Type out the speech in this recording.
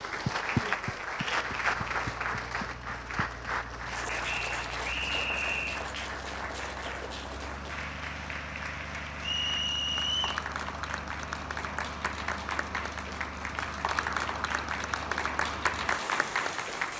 (no speech)